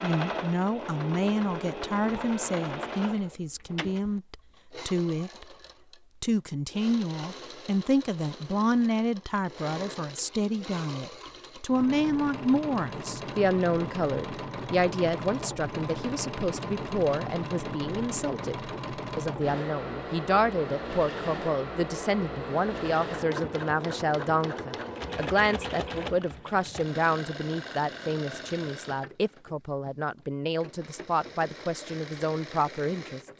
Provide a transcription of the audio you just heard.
You know, a man'll get tired of himself even if he's condemned to it to continual. And think of that blonde-natted typewriter for a steady diet to a man like Morris." The unknown colored. The idea at once struck him that he was supposed to be poor and was being insulted because of the unknown. He darted at poor Corporal, the descendant of one of the officers of the Maréchal d'Ancre, a glance that would have crushed him down to beneath that famous chimney slab if Corporal had not been nailed to the spot by the question of his own proper interests.